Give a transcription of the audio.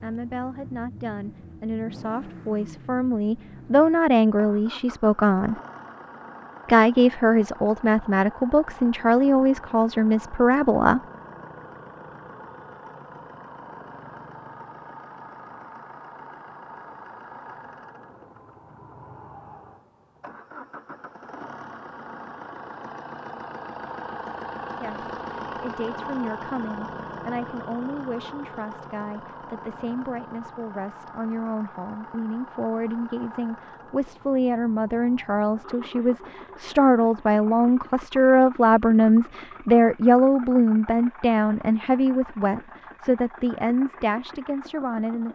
Amabel had not done, and in her soft voice, firmly, though not angrily, she spoke on. Guy gave her his old mathematical books, and Charlie always calls her Miss Parabola. Yes, it dates from your coming, and I can only wish and trust, Guy, that the same brightness will rest on your own home. Leaning forward and gazing wistfully at her mother and Charles till she was startled by a long cluster of laburnums, their yellow bloom bent down and heavy with wet, so that the ends dashed against her bonnet and the